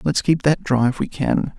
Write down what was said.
Let's keep that dry if we can.